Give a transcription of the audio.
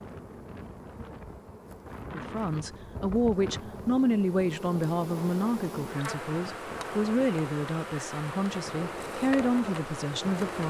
For France, a war which, nominally waged on behalf of monarchical principles, was really, though doubtless unconsciously, carried on for the possession of the